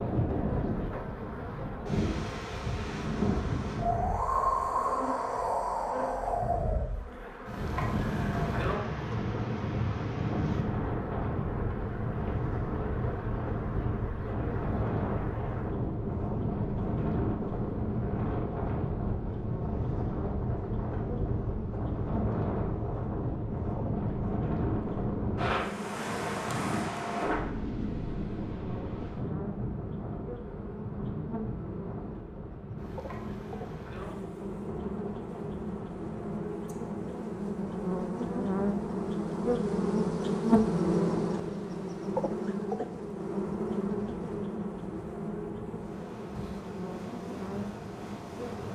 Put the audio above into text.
(no speech)